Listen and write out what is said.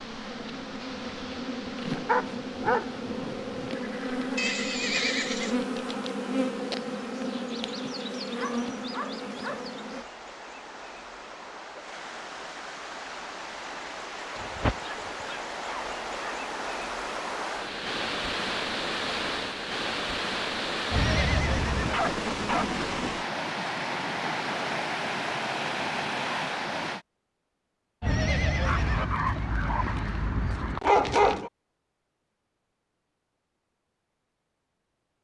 (no speech)